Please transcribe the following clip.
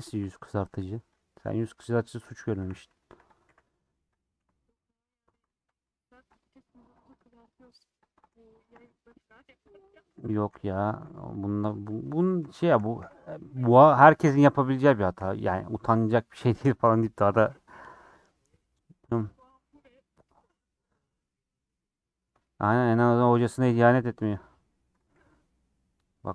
Hepsi yüz kızartıcı. Sen yüz kızartıcı suç görmemiştin. Yok ya. Bunun şey ya bu herkesin yapabileceği bir hata. Yani utanacak bir şey değil falan deyip daha da aynen en azından hocasına ihanet etmiyor.